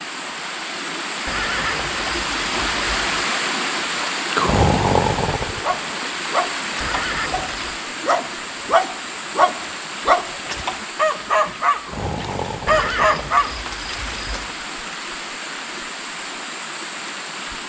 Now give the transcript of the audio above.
(no speech)